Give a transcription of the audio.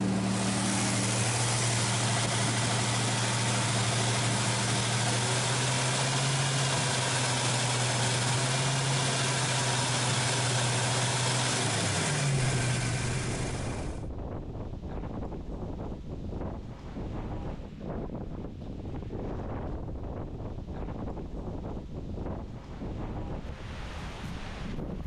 (no speech)